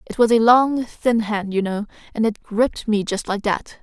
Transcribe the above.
It was a long, thin hand, you know, and it gripped me just like that.